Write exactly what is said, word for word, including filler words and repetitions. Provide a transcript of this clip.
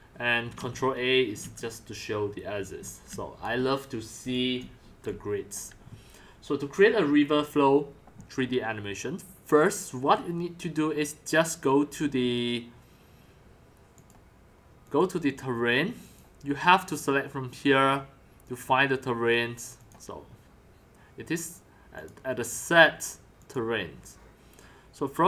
And Control A is just to show the as-is. So I love to see the grids. So to create a river flow three D animation, first what you need to do is just go to the go to the terrain. You have to select from here to find the terrains. So it is at, at the set terrains. So from